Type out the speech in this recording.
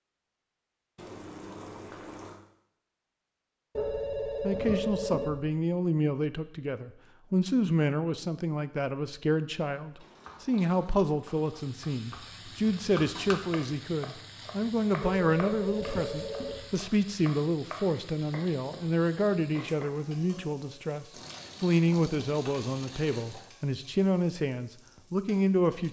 An occasional supper being the only meal they took together. Sue's manner was something like that of a scared child. Seeing how puzzled Phillotson seemed, Jude said as cheerfully as he could, "I'm going to buy her another little present." The speech seemed a little forced and unreal, and they regarded each other with a mutual distress. Leaning with his elbows on the table and his chin on his hands, looking into a future